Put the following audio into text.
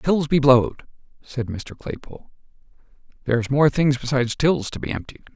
"Hills be blowed," said Mr. Claypole. "There's more things besides tills to be emptied.